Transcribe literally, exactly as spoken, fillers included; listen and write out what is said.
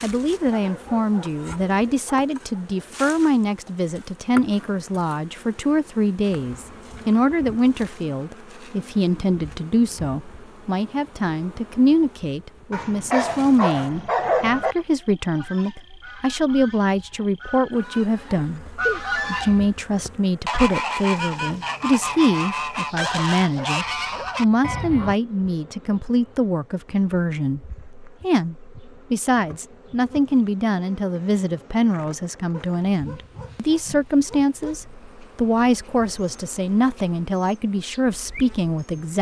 I believe that I informed you that I decided to defer my next visit to Ten Acres Lodge for two or three days, in order that Winterfield, if he intended to do so, might have time to communicate with Missus Romaine after his return from the... I shall be obliged to report what you have done, but you may trust me to put it favorably. It is he, if I can manage it, who must invite me to complete the work of conversion. And, besides, nothing can be done until the visit of Penrose has come to an end. In these circumstances, the wise course was to say nothing until I could be sure of speaking with exact